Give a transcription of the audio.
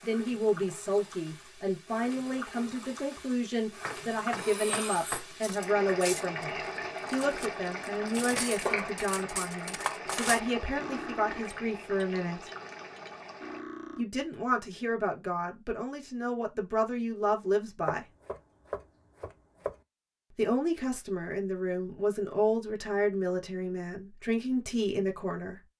then he will be sulky and finally come to the conclusion that I have given him up and have run away from him. He looked at them, and a new idea seemed to dawn upon him, so that he apparently forgot his grief for a minute. You didn't want to hear about God, but only to know what the brother you love lives by. The only customer in the room was an old, retired military man, drinking tea in a corner.